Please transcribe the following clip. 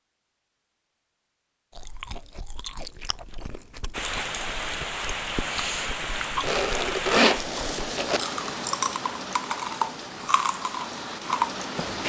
(no speech)